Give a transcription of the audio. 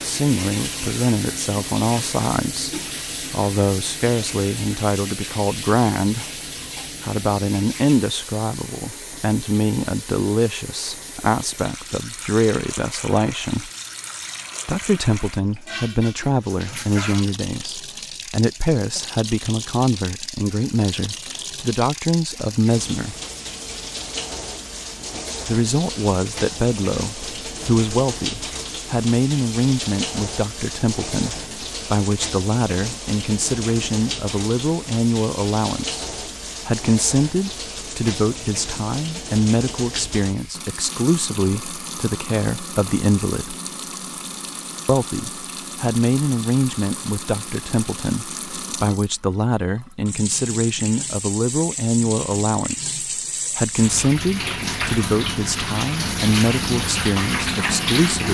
seemingly presented itself on all sides, although scarcely entitled to be called grand, had about it an indescribable, and to me a delicious, aspect of dreary desolation. Dr. Templeton had been a traveler in his younger days, and at Paris had become a convert in great measure to the doctrines of Mesmer. The result was that Bedloe, who was wealthy, had made an arrangement with Dr. Templeton, by which the latter, in consideration of a liberal annual allowance, had consented to devote his time and medical experience exclusively to the care of the invalid. Wealthy had made an arrangement with Dr. Templeton, by which the latter, in consideration of a liberal annual allowance, had consented to devote his time and medical experience exclusively